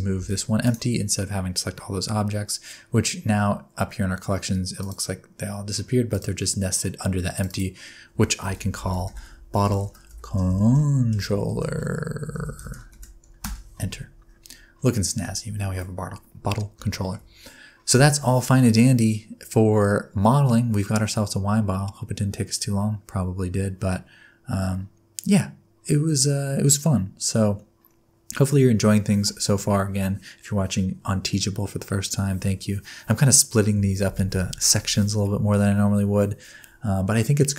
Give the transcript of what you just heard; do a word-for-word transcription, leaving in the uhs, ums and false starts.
move this one empty instead of having to select all those objects, which now up here in our collections, it looks like they all disappeared, but they're just nested under that empty, which I can call bottle controller. Enter. Looking snazzy. Now we have a bottle, bottle controller. So that's all fine and dandy for modeling. We've got ourselves a wine bottle. Hope it didn't take us too long. Probably did, but um, yeah, it was uh, it was fun. So hopefully you're enjoying things so far. Again, if you're watching on Teachable for the first time, thank you. I'm kind of splitting these up into sections a little bit more than I normally would, uh, but I think it's